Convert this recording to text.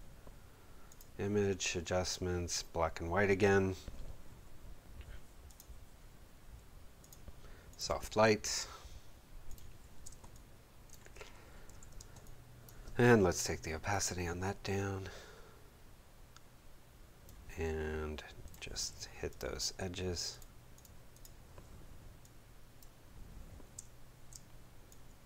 Image adjustments, black and white again. Soft light. And let's take the opacity on that down. And just hit those edges.